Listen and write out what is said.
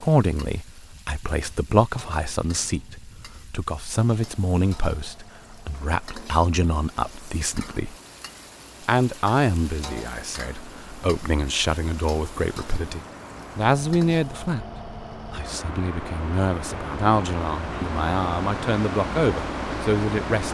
Accordingly, I placed the block of ice on the seat, took off some of its morning post, and wrapped Algernon up decently. "And I am busy," I said, opening and shutting the door with great rapidity. And as we neared the flat, I suddenly became nervous about Algernon. With my arm, I turned the block over so that it rested